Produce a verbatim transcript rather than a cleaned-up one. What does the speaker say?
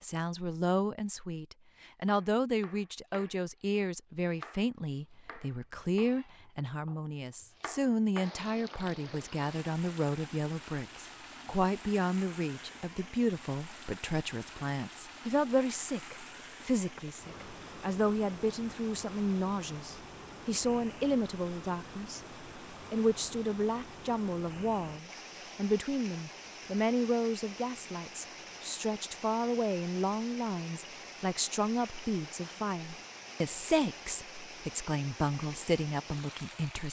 Sounds were low and sweet, and although they reached Ojo's ears very faintly, they were clear and harmonious. Soon the entire party was gathered on the road of yellow bricks, quite beyond the reach of the beautiful but treacherous plants. He felt very sick, physically sick, as though he had bitten through something nauseous. He saw an illimitable darkness, in which stood a black jumble of walls, and between them the many rows of gaslights stretched far away in long lines like strung-up beads of fire. "For sakes!" exclaimed Bungle, sitting up and looking interested.